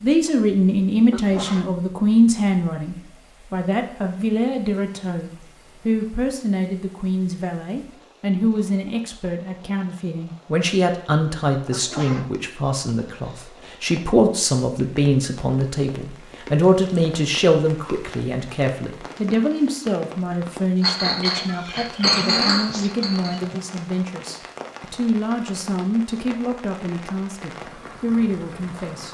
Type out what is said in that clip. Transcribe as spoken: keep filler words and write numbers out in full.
These are written in imitation of the Queen's handwriting by that of Villers de Rétaux, who personated the Queen's valet and who was an expert at counterfeiting. When she had untied the string which fastened the cloth, she poured some of the beans upon the table and ordered me to shell them quickly and carefully. The devil himself might have furnished that which now popped into the cunning, wicked mind of this adventuress. Too large a sum to keep locked up in a casket, the reader will confess.